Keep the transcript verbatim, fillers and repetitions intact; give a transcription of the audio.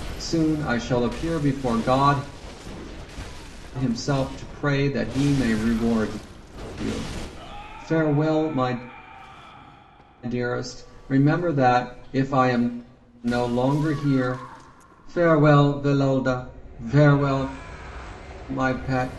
Soon I shall appear before God himself to pray that he may reward you. Farewell, my dearest. Remember that if I am no longer here, farewell, Velolda. Farewell, my pet.